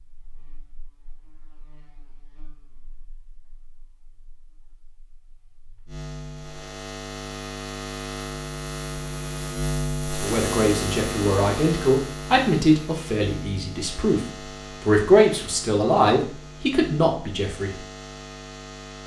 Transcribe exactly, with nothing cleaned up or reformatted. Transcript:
Whether Graves and Jeffrey were identical, admitted of fairly easy disproof, for if Graves was still alive, he could not be Jeffrey.